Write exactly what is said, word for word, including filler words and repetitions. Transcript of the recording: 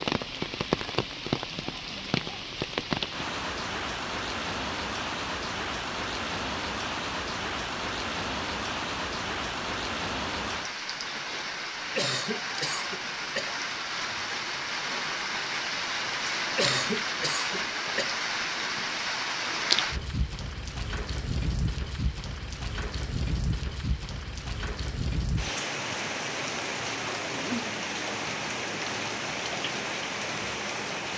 (no speech)